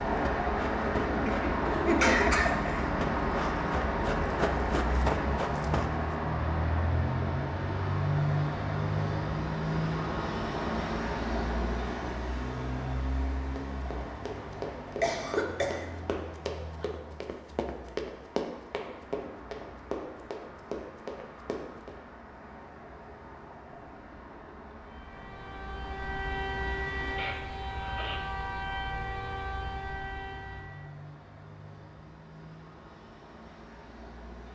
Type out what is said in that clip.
(no speech)